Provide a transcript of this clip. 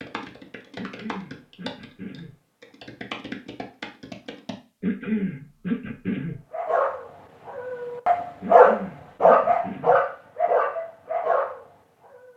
(no speech)